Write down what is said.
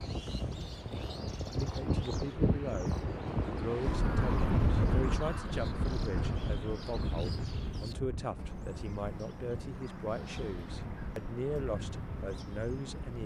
Indicate to the people below the glorious intelligence, for he tried to jump from the bridge over a bog hole onto a tuft that he might not dirty his bright shoes, had near lost both nose and ear.